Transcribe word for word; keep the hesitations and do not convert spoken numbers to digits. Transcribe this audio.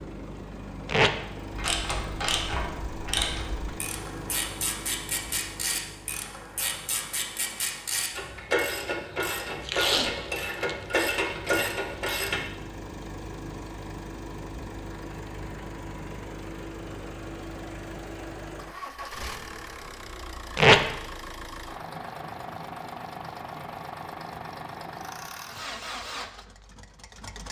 (no speech)